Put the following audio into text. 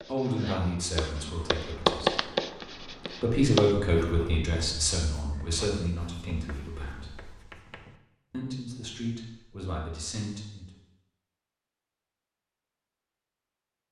Old and valued servants will take liberties. The piece of overcoat with the address sewn on was certainly not a dainty little bat. Entrance to the street was by the descent